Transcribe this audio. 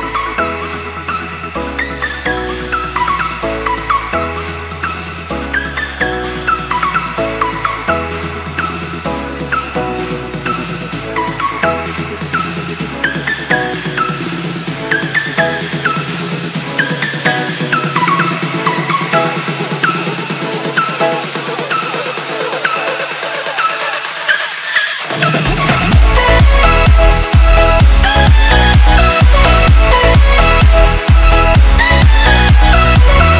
(no speech)